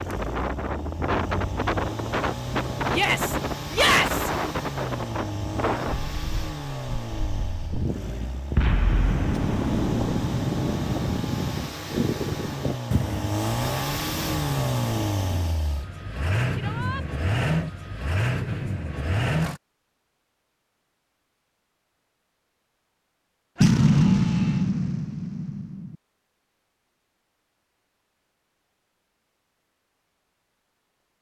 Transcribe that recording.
Yes! Yes!